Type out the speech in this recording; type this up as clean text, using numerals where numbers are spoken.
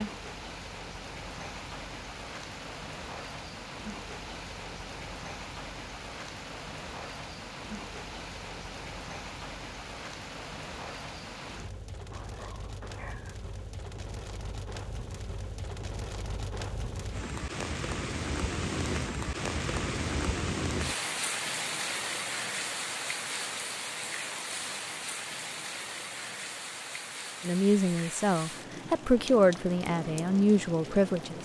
The musing and so had procured for the Abbé unusual privileges.